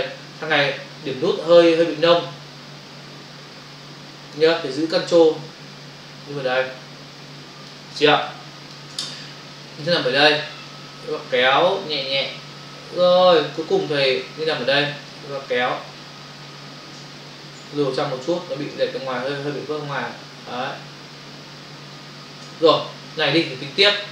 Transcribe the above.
Thằng này điểm nút hơi bị nông nhớ để giữ control như ở đây, chưa? Như nằm ở đây, kéo nhẹ rồi cuối cùng thầy như nằm ở đây và kéo rồi trong một chút nó bị lệch ra ngoài, hơi bị vỡ ngoài đấy. Rồi này đi thì tính tiếp.